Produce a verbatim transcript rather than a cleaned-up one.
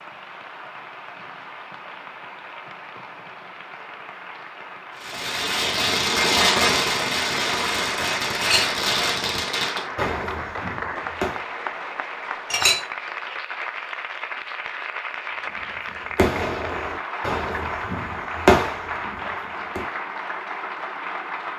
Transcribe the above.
(no speech)